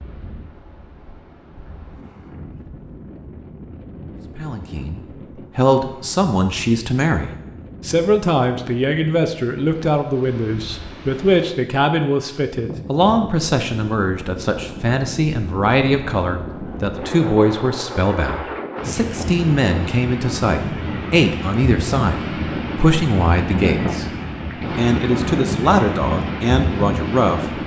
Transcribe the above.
Miss Palanquin held someone she's to marry. Several times the young investor looked out of the windows with which the cabin was fitted. A long procession emerged of such fantasy and variety of color that the two boys were spellbound. 16 men came into sight, 8 on either side, pushing wide the gates. And it is to this latter dog and Roger Ruff